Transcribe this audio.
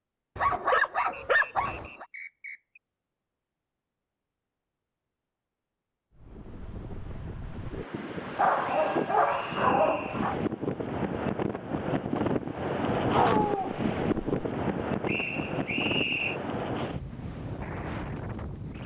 (no speech)